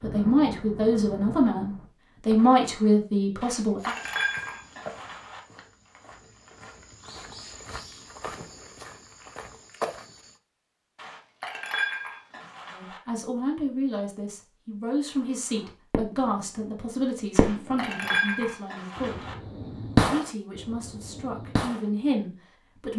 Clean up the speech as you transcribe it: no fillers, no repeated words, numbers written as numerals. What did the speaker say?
but they might with those of another man. They might with the possible... As Orlando realised this, he rose from his seat, aghast at the possibilities confronting him from this line of thought. A treaty which must have struck even him, but